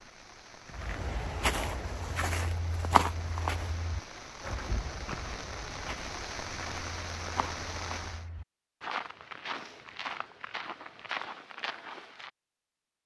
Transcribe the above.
(no speech)